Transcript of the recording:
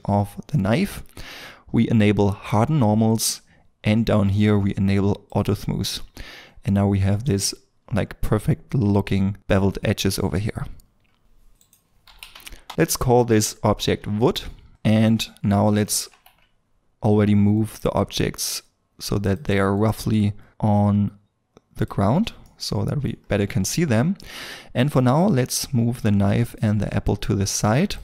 of the knife, we enable harden normals, and down here we enable auto smooth. And now we have this like perfect looking beveled edges over here. Let's call this object wood, and now let's already move the objects so that they are roughly on the ground so that we better can see them. And for now, let's move the knife and the apple to the side